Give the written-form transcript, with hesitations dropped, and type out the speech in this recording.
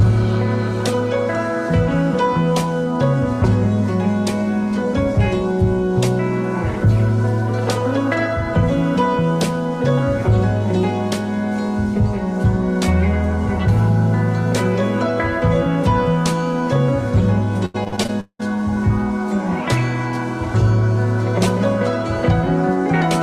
(no speech)